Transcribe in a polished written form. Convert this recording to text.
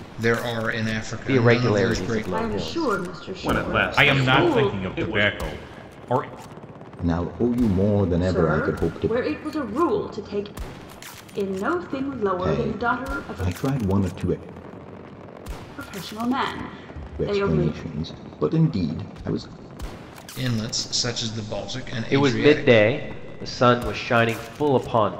there are in Africa. The irregularities of low hills. I'm sure, Mr. Shaw. I am not thinking of tobacco. Or... And I'll owe you more than ever I could hope to... where it was a rule to take in no thing lower than the daughter of a... I tried one or two... professional man. Explanations, but indeed, I was... Inlets, such as the Baltic and Adriatic. It was midday. The sun was shining full upon me.